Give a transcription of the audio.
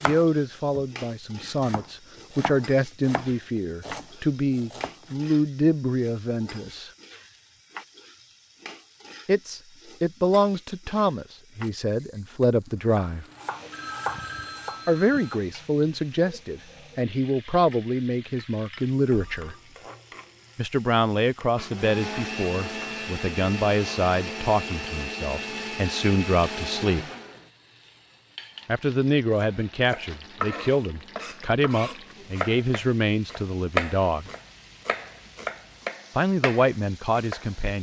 The ode is followed by some sonnets, which are destined, we fear, to be ludibria ventus. It belongs to Thomas, he said, and fled up the drive. Are very graceful and suggestive, and he will probably make his mark in literature. Mr. Brown lay across the bed as before, with a gun by his side, talking to himself, and soon dropped to sleep. After the Negro had been captured, they killed him, cut him up, and gave his remains to the living dog. Finally the white men caught his companion